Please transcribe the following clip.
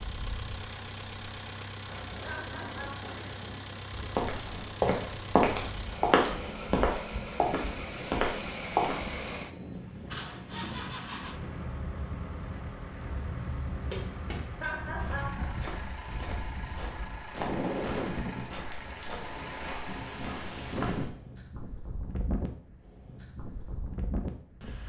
(no speech)